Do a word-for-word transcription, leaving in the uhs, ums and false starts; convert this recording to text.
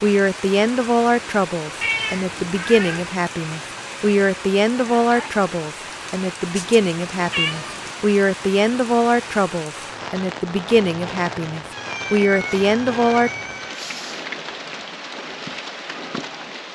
We are at the end of all our troubles, and at the beginning of happiness. We are at the end of all our troubles, and at the beginning of happiness. We are at the end of all our troubles, and at the beginning of happiness. We are at the end of all our